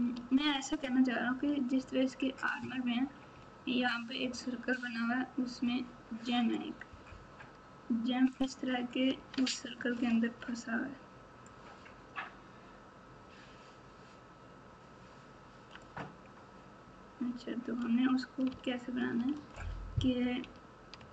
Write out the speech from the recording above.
मैं ऐसा कहना चाह रहा हूँ कि जिस तरह इसके आर्मर में यहाँ पे एक सर्कल बना हुआ है, उसमें जेम है, एक जेम इस तरह के उस सर्कल के अंदर फंसा है। अच्छा, तो हमने उसको कैसे बनाना है कि